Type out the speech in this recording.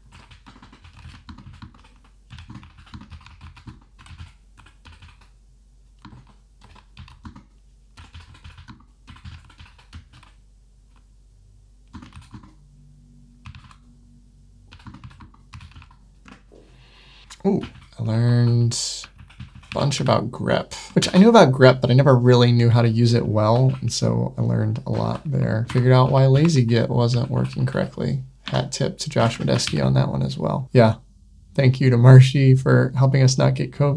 Ooh, I learned a bunch about grep, which I knew about grep, but I never really knew how to use it well. And so I learned a lot there. Figured out why LazyGit wasn't working correctly. Hat tip to Josh Medeski on that one as well. Yeah. Thank you to Marshy for helping us not get COVID.